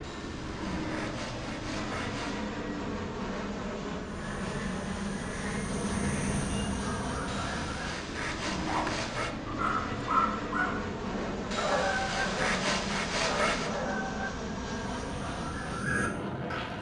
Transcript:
(no speech)